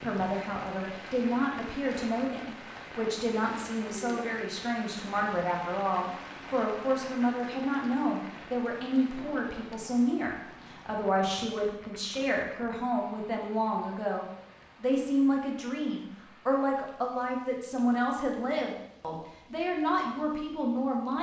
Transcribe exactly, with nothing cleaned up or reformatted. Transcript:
Her mother, however, did not appear to know him, which did not seem so very strange to Margaret after all, for of course her mother had not known there were any poor people so near, otherwise she would have shared her home with them long ago. They seemed like a dream, or like a life that someone else had lived. "They are not your people nor mine.